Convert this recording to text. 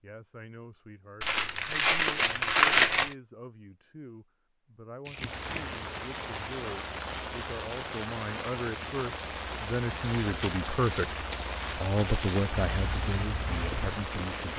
Yes, I know, sweetheart. I do, and it is of you too, but I want to sing with the words, which are also mine. Utter it first, then its music will be perfect. All but the work I had to do in the apartment.